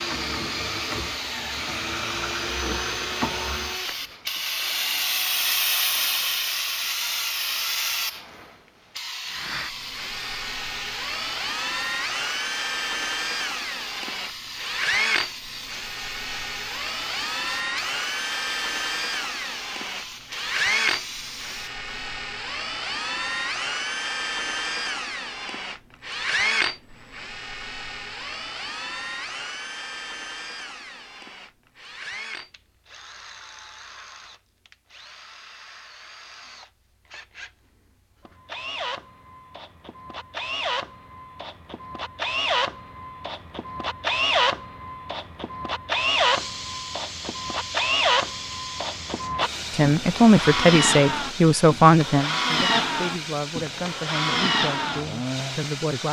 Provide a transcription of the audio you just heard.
Him, if only for Teddy's sake. He was so fond of him, and perhaps baby's love would have done for him what we failed to do, because the boy's